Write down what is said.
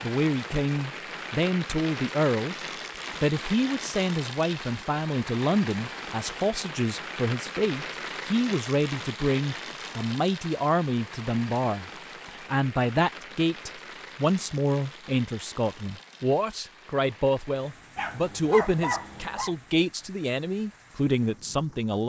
The weary king then told the Earl that if he would send his wife and family to London as hostages for his faith, he was ready to bring a mighty army to Dunbar, and by that gate once more enter Scotland. "What!" cried Bothwell, "but to open his castle gates to the enemy, concluding that something